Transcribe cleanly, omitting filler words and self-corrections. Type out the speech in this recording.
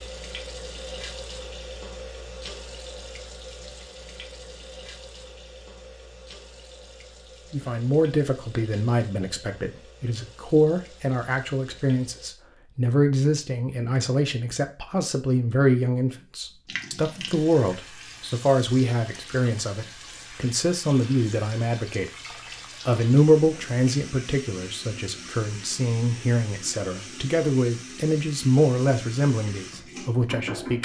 We find more difficulty than might have been expected. It is a core in our actual experiences, never existing in isolation except possibly in very young infants. Stuff of the world, so far as we have experience of it, consists on the view that I am advocating, of innumerable transient particulars such as occurring, seeing, hearing, etc., together with images more or less resembling these, of which I shall speak